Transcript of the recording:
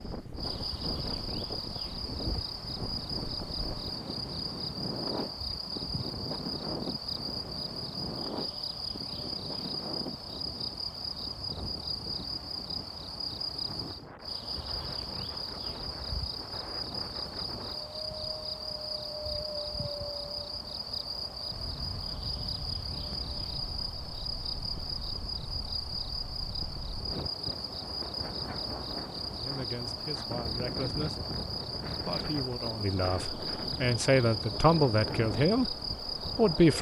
Against his wild recklessness, but he would only laugh and say that the tumble that killed him would be